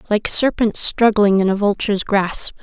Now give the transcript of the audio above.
like serpents struggling in a vulture's grasp.